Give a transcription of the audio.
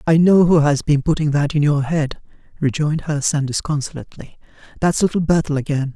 "I know who has been putting that in your head," rejoined her son disconsolately. "That's little Bertel again.